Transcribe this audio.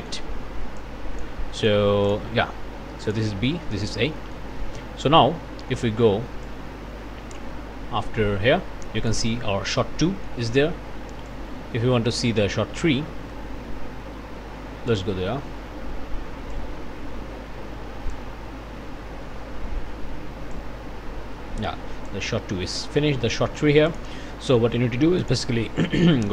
So yeah, so this is B, this is A. So now if we go after here, you can see our shot 2 is there. If you want to see the shot 3, let's go there. Yeah, the shot 2 is finished, the shot 3 here. So what you need to do is basically